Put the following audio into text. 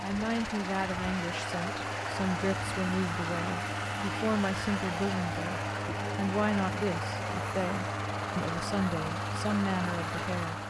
I mind his out of anguish sent, some drifts were moved away, before my simple bosom there, and why not this, if there, of a Sunday, some manner of the hair.